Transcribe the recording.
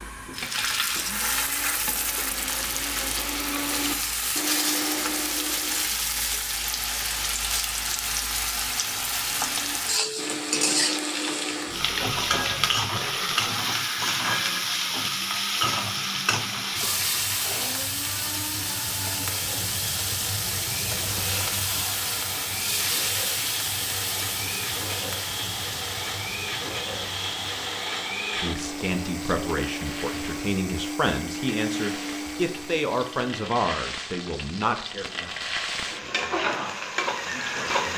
With scanty preparation for entertaining his friends, he answered, "If they are friends of ours, they will not care."